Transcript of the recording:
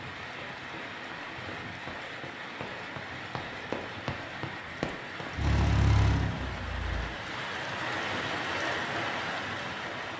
(no speech)